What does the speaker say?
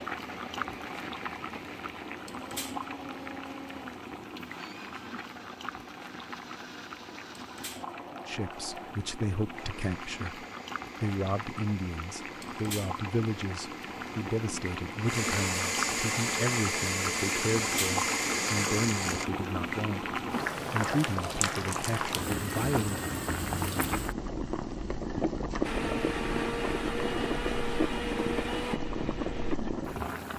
Ships which they hoped to capture. They robbed Indians. They robbed villages. They devastated little towns, taking everything that they cared for and burning what they did not want, and treating the people they captured violently.